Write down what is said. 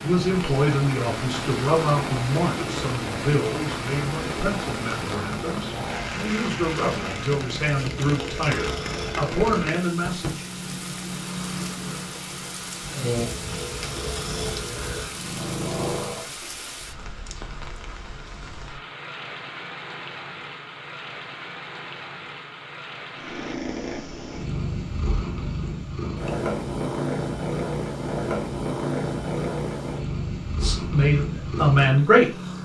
was employed in the office to rub out the marks on the bills made by the pencil memorandums. He used a rubber until his hands grew tired. A poor man in Massachusetts. Made a man great.